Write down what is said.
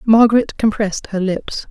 Margaret compressed her lips.